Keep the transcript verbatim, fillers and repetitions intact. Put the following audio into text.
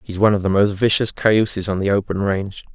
He's one of the most vicious Cayuses on the open range.